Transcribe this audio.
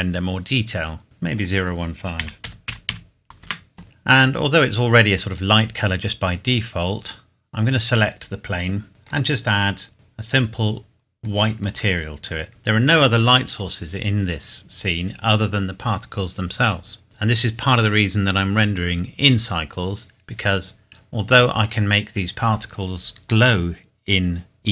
render more detail, maybe 015. And although it's already a sort of light color just by default, I'm going to select the plane and just add a simple white material to it. There are no other light sources in this scene other than the particles themselves. And this is part of the reason that I'm rendering in cycles, because although I can make these particles glow in